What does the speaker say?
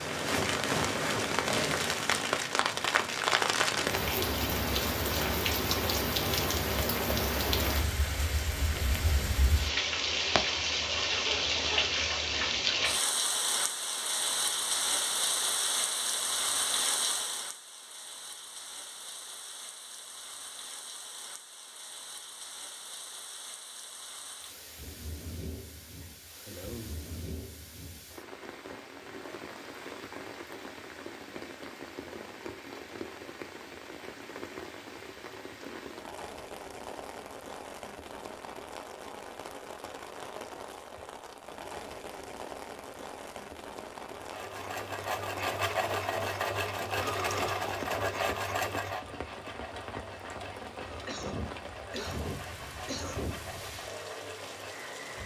(no speech)